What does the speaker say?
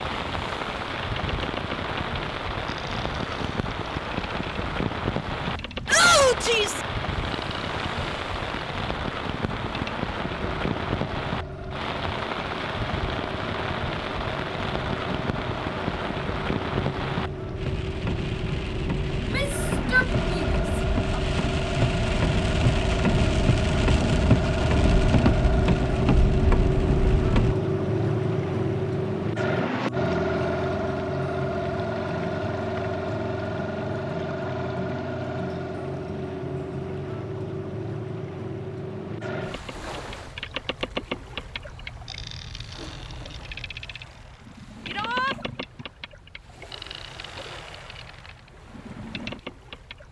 Oh, jeez!